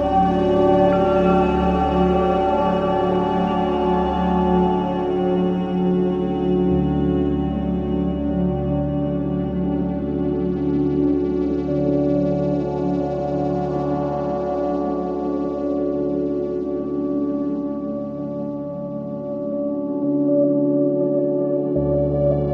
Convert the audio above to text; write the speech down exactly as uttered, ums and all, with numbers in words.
(no speech)